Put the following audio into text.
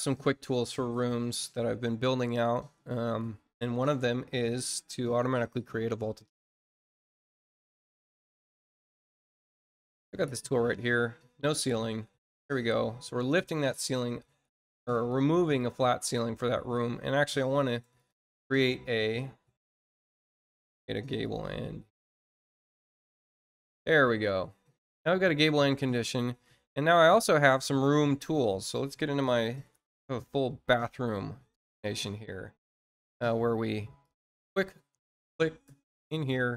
some quick tools for rooms that I've been building out, and one of them is to automatically create a vault. I got this tool right here, no ceiling. Here we go. So we're lifting that ceiling, or removing a flat ceiling for that room, and actually I want to create a gable end. There we go. Now we've got a gable end condition, and now I also have some room tools. So let's get into my full bathroom nation here, where we quick click in here,